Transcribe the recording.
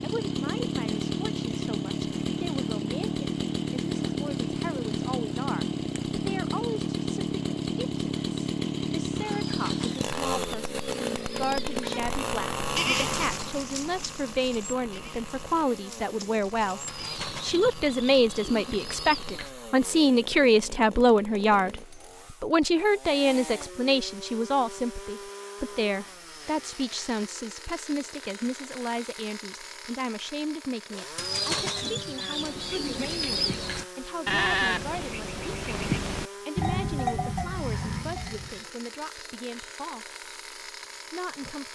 I wouldn't mind my misfortunes so much if they were romantic, as Mrs. Morgan's heroines always are, but they are always just simply ridiculous. Miss Sarah Cox is a small person, garbed in shabby black, with a hat chosen less for vain adornment than for qualities that would wear well. She looked as amazed as might be expected on seeing the curious tableau in her yard. But when she heard Diana's explanation, she was all sympathy. But there, that speech sounds as pessimistic as Mrs. Eliza Andrews, and I'm ashamed of making it. I kept thinking how much good the rain was, and how glad my garden must be for it, and imagining what the flowers and buds would think when the drops began to fall. Not in